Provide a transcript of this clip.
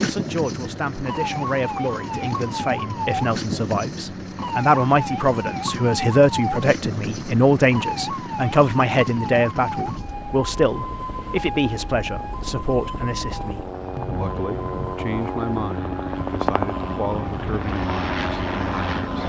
St George will stamp an additional ray of glory to England's fame if Nelson survives, and that almighty Providence, who has hitherto protected me in all dangers and covered my head in the day of battle, will still, if it be his pleasure, support and assist me. Luckily, I changed my mind and have decided to follow the turbulent arms of the Irish.